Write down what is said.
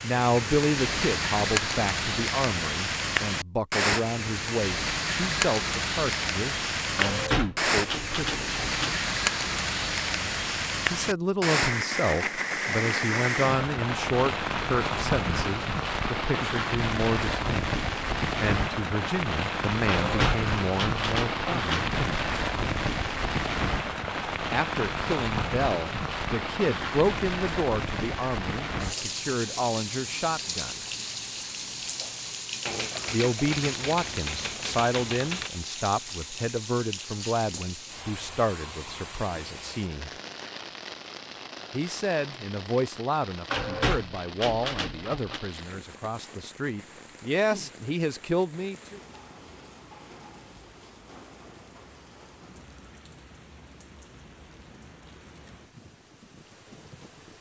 Now Billy the Kid hobbled back to the armory and buckled around his waist 2 belts of cartridges and 2 Colt's pistols. He said little of himself, but as he went on in short, curt sentences, the picture grew more distinct, and to Virginia the man became more and more prominent in it. After killing Bell, the Kid broke in the door to the armory and secured Ollinger's shotgun. The obedient Watkins sidled in and stopped with head averted from Gladwin, who started with surprise at seeing him. He said, in a voice loud enough to be heard by Wall and the other prisoners across the street, "Yes, he has killed me too."